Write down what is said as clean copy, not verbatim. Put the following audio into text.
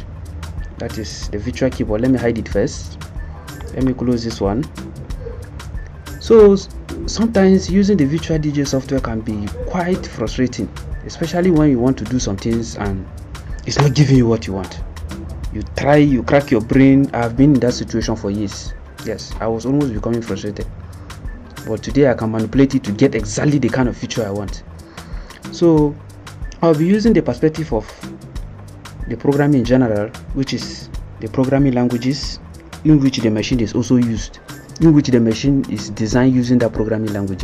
that is the virtual keyboard. Let me hide it first. Let me close this one. So sometimes using the virtual DJ software can be quite frustrating, especially when you want to do some things and it's not giving you what you want. You try, you crack your brain. I've been in that situation for years. Yes, I was almost becoming frustrated, but today I can manipulate it to get exactly the kind of feature I want. So I'll be using the perspective of the programming in general, which is the programming languages in which the machine is also used, in which the machine is designed using that programming language.